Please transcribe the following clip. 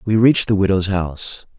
We reached the widow's house.